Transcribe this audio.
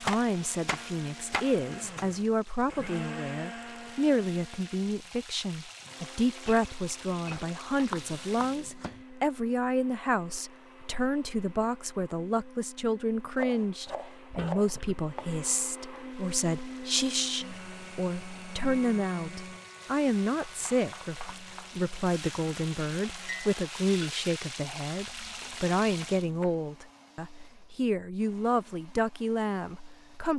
Time, said the Phoenix, is, as you are probably aware, merely a convenient fiction. A deep breath was drawn by hundreds of lungs. Every eye in the house turned to the box where the luckless children cringed, and most people hissed, or said, "Shish," or "Turn them out." "I am not sick," replied the golden bird, with a gloomy shake of the head, "but I am getting old. Here, you lovely ducky lamb, come